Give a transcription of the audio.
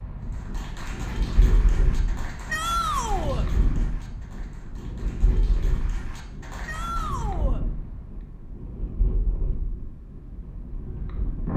(no speech)